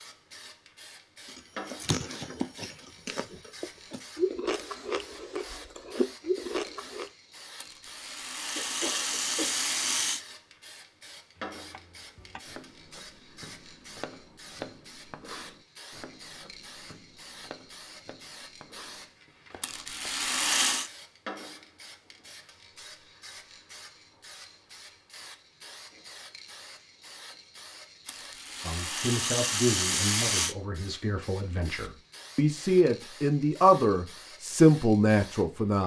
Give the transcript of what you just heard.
Himself dizzy and muddled over his fearful adventure. We see it in the other simple natural phenomena.